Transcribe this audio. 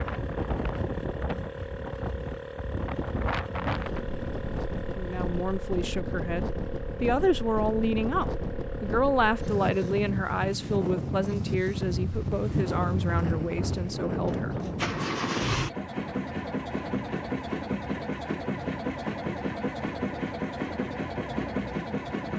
He now mournfully shook her head. The others were all leaning up. The girl laughed delightedly, and her eyes filled with pleasant tears as he put both his arms round her waist and so held her.